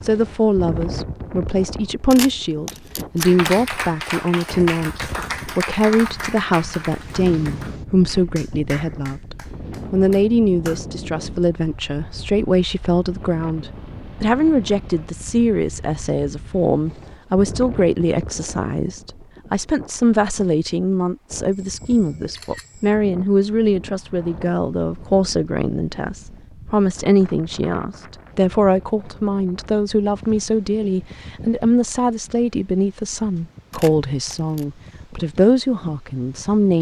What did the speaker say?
So the 4 lovers were placed each upon his shield, and being brought back in honour to Nantes, were carried to the house of that dame, whom so greatly they had loved. When the lady knew this distrustful adventure, straightway she fell to the ground. But having rejected the serious essay as a form, I was still greatly exercised. I spent some vacillating months over the scheme of this book. Marian, who was really a trustworthy girl, though of coarser grain than Tess, promised anything she asked. Therefore I called to mind those who loved me so dearly, and am the saddest lady beneath the sun. Called his song, but of those who hearkened, some named